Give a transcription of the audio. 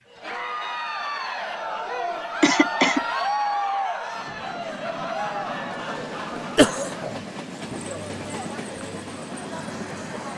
(no speech)